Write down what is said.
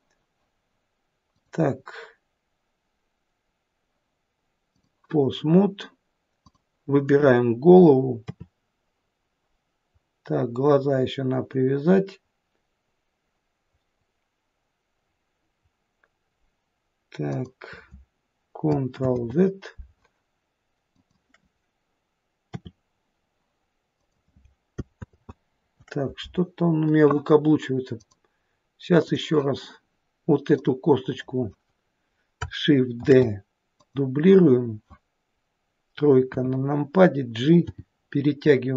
Так. Pose Mode. Выбираем голову. Так, глаза еще надо привязать. Так, Ctrl-Z. Так, что-то он у меня выкаблучивается. Сейчас еще раз вот эту косточку Shift-D дублируем. Тройка на нампаде, G перетягиваем.